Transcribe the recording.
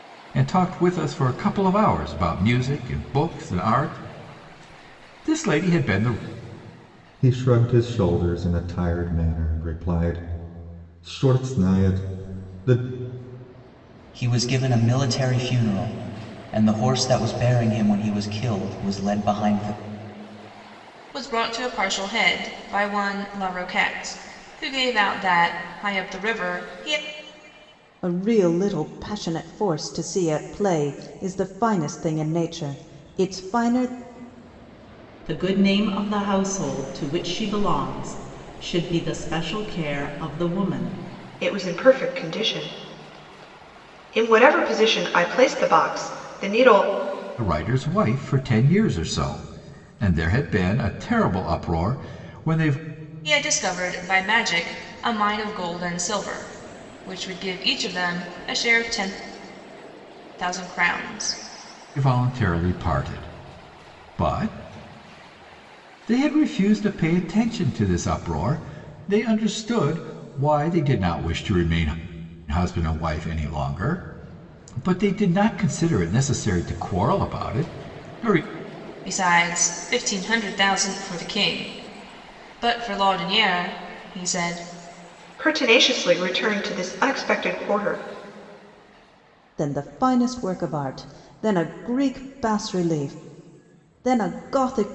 and talked with us for a couple of hours about music and books and art. This lady had been the... He shrugged his shoulders in a tired manner and replied, "Short znает. He was given a military funeral, and the horse that was bearing him when he was killed was led behind the... was brought to a partial head by one La Roquette, who gave out that, high up the river, he had... A real little passionate force to see at play is the finest thing in nature. It's finer... The good name of the household to which she belongs should be the special care of the woman. It was in perfect condition. In whatever position I placed the box, the needle... The writer's wife for 10 years or so, and there had been a terrible uproar when he had discovered by magic a mine of gold and silver, which would give each of them a share of 10,000 crowns. They voluntarily parted, but they had refused to pay attention to this uproar. They understood why they did not wish to remain husband and wife any longer, but they did not consider it necessary to quarrel about it. Besides, 1,500,000 for the king. But for Laudonnière, he said, pertinaciously returned to this unexpected quarter. Then the finest work of art, then a Greek bas-relief, then a Gothic